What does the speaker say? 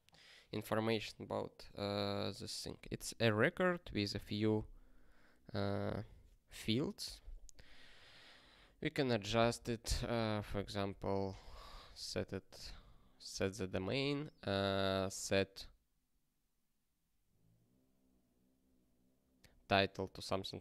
information about this thing. It's a record with a few fields. We can adjust it, for example, set the domain, set title to something